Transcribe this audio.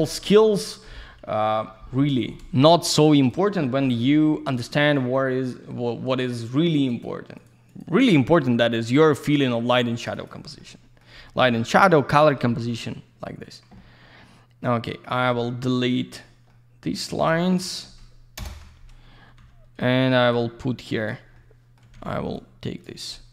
skills really not so important when you understand what is really important. Really important, that is your feeling of light and shadow composition. Light and shadow, color composition, like this. Okay, I will delete these lines and I will put here, I will take this